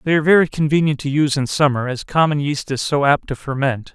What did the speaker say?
They are very convenient to use in summer as common yeast is so apt to ferment.